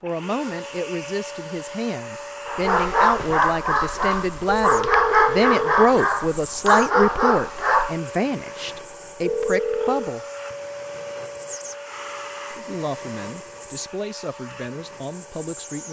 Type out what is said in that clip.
For a moment it resisted his hand, bending outward like a distended bladder. Then it broke with a slight report and vanished, a pricked bubble. Lawful men display suffrage banners on public street